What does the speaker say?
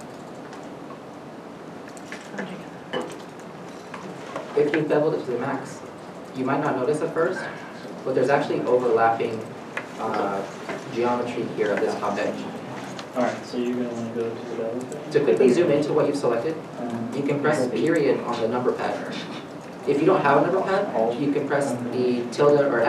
If you beveled it to the max, you might not notice at first, but there's actually overlapping geometry here of this top edge. Alright, so you're going to want to go to the bevel thing? To quickly zoom into what you've selected, you can press period on the number pad. If you don't have a number pad, you can press the tilde or